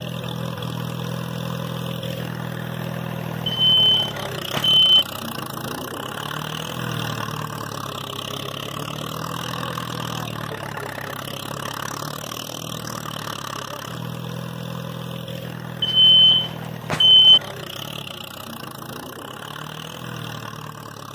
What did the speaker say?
(no speech)